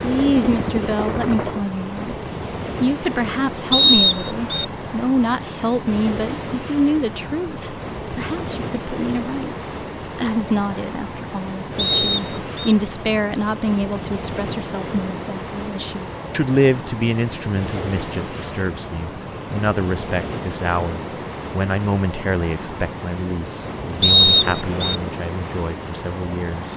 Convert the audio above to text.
Please, Mr. Bell, let me tell you. You could perhaps help me a little. No, not help me, but if you knew the truth, perhaps you could put me to rights. That is not it, after all, said she, in despair at not being able to express herself more exactly as she should live to be an instrument of mischief disturbs me. In other respects, this hour, when I momentarily expect my release, is the only happy one which I have enjoyed for several years.